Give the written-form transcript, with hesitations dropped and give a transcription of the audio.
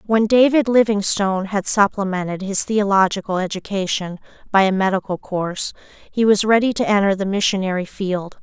When David Livingstone had supplemented his theological education by a medical course, he was ready to enter the missionary field.